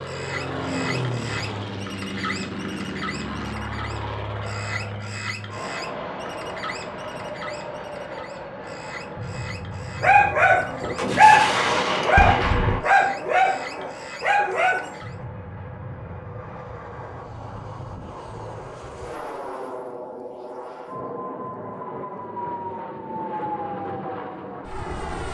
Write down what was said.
(no speech)